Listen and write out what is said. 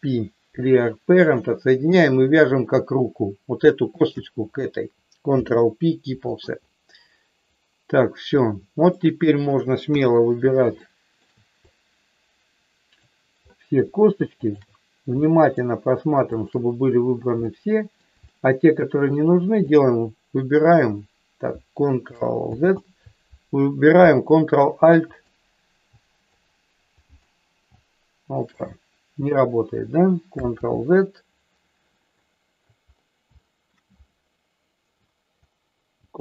P триарпером подсоединяем и вяжем как руку. Вот эту косточку к этой. Ctrl-P, Keep Offset. Так, все. Вот теперь можно смело выбирать все косточки. Внимательно просматриваем, чтобы были выбраны все. А те, которые не нужны, делаем, выбираем. Так, Ctrl-Z. Выбираем Ctrl-Alt. Опа. Не работает, да? Ctrl-Z.